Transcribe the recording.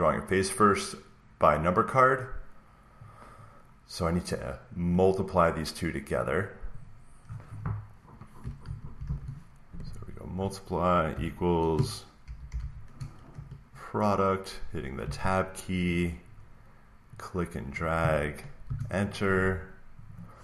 drawing a face first by number card. So I need to multiply these two together. So we go multiply equals product, hitting the tab key, click and drag, enter.